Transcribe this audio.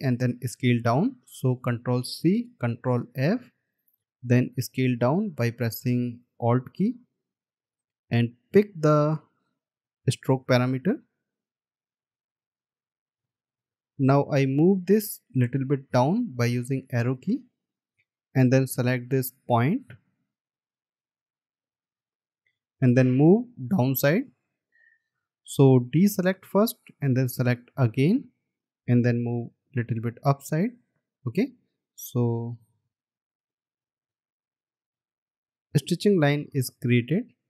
and then scale down. So Ctrl C, Ctrl F, then scale down by pressing Alt key and pick the stroke parameter. Now I move this little bit down by using arrow key and then select this point and then move downside. So deselect first and then select again and then move little bit upside. Okay, so a stitching line is created.